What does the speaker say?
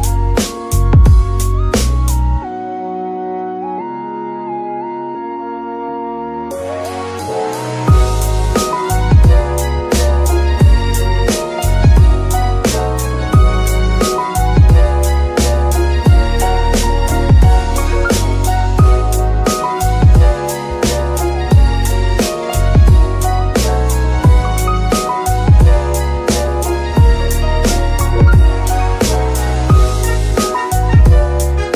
(no speech)